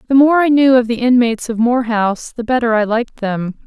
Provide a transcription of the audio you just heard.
The more I knew of the inmates of Moor House, the better I liked them.